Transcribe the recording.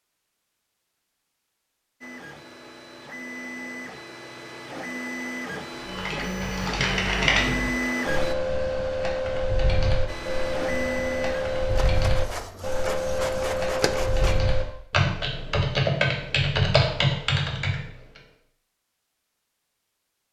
(no speech)